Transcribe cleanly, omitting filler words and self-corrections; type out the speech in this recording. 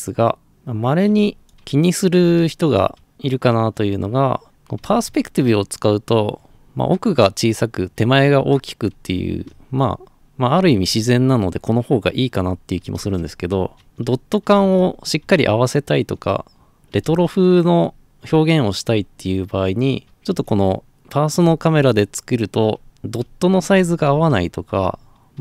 ですが、稀に気にする人がいるかなというのが、パースペクティブを使うと、奥が小さく手前が大きくっていう、ある意味自然なのでこの方がいいかなっていう気もするんですけど、ドット感をしっかり合わせたいとか、レトロ風の表現をしたいっていう場合に、ちょっとこのパースのカメラで作るとドットのサイズが合わないとか、